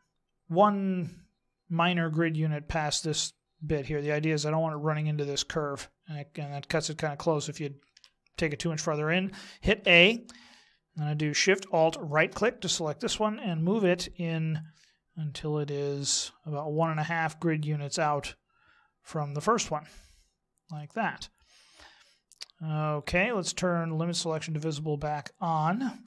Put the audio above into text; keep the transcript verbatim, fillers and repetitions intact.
one minor grid unit past this bit here. The idea is I don't want it running into this curve, and, it, and that cuts it kind of close if you take it two inch farther in. Hit A, and I do Shift Alt right click to select this one and move it in until it is about one and a half grid units out from the first one, like that. Okay, let's turn limit selection to visible back on.